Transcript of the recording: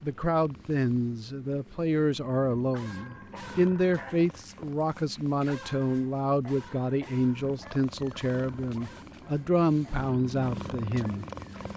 The crowd thins, the players are alone. In their faith's raucous monotone, loud with gaudy angels, tinsel cherubim, a drum pounds out the hymn.